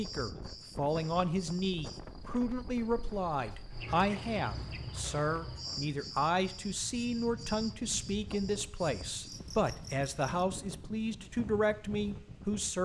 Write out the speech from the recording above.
speaker, falling on his knee, prudently replied, I have, sir, neither eyes to see nor tongue to speak in this place. But as the house is pleased to direct me, whose